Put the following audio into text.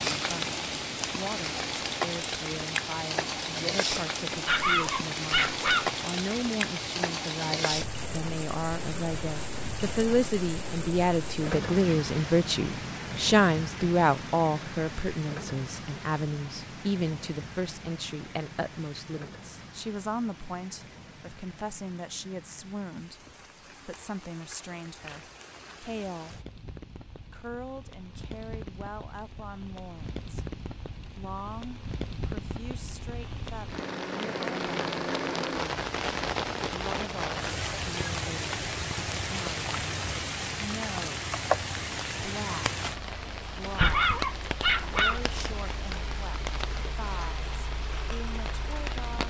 Water is real, fire is a part of the creation of mind, are no more instruments of thy life than they are of thy death. The felicity and beatitude that glitters in virtue shines throughout all her appurtenances and avenues, even to the first entry and utmost limits. She was on the point of confessing that she had swooned, but something restrained her. Pale, curled and carried well up on loins, long, profuse straight feathers rippling like river, above all steel wings, no, black, broad, very short and cleft, thighs, being a toy dog